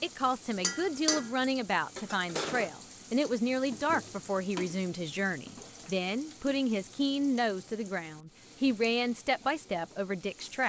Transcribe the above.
It cost him a good deal of running about to find the trail, and it was nearly dark before he resumed his journey. Then, putting his keen nose to the ground, he ran step by step over Dick's track.